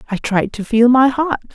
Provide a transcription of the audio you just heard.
I tried to feel my heart.